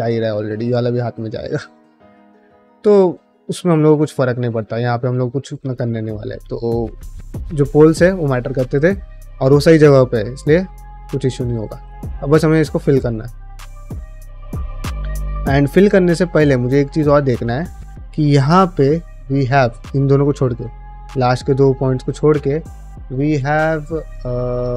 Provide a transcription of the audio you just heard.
जा ही रहा है ऑलरेडी, ये वाला भी हाथ में जाएगा, तो उसमें हम लोग को कुछ फ़र्क नहीं पड़ता। यहाँ पे हम लोग कुछ उतना करने नहीं वाले। तो जो पोल्स है वो मैटर करते थे और वो सही जगह पे है, इसलिए कुछ इशू नहीं होगा। अब बस हमें इसको फिल करना है। एंड फिल करने से पहले मुझे एक चीज़ और देखना है कि यहाँ पे वी हैव, इन दोनों को छोड़ के, लास्ट के 2 पॉइंट्स को छोड़ के वी हैव